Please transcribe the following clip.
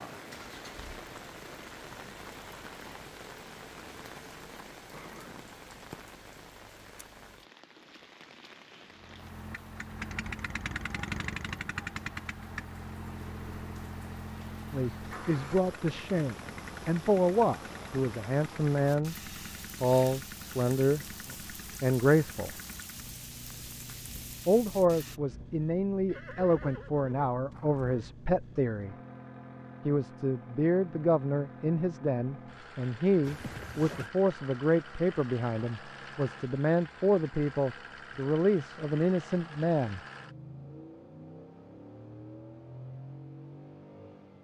Is brought to shame, and for what? Who is a handsome man, tall, slender, and graceful. Old Horace was inanely eloquent for an hour over his pet theory. He was to beard the governor in his den, and he, with the force of a great paper behind him, was to demand for the people the release of an innocent man.